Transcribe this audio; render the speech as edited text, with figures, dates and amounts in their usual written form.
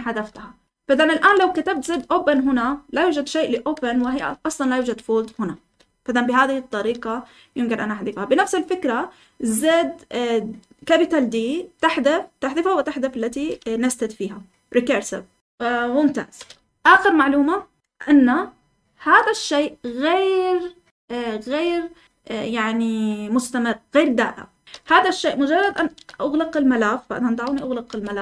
حذفتها. فإذا الآن لو كتبت زد open هنا لا يوجد شيء لopen وهي أصلا لا يوجد fold هنا. فإذا بهذه الطريقة يمكن أن أحذفها. بنفس الفكرة زد كابيتال دي تحذفها وتحذف التي نستد فيها recursive. ممتاز. آخر معلومة أن هذا الشيء غير يعني مستمر، غير دائم. هذا الشيء مجرد أن أغلق الملف، دعوني أغلق الملف.